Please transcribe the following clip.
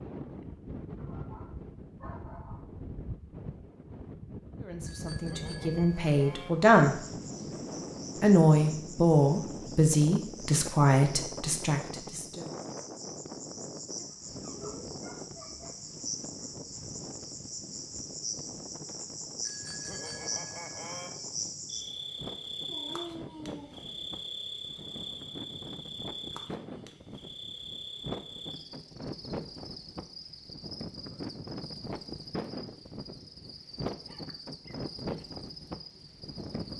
Of something to be given, paid, or done. Annoy, bore, busy, disquiet, distract, disturb.